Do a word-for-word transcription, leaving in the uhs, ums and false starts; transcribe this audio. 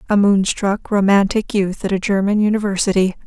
a moonstruck romantic youth at a German university.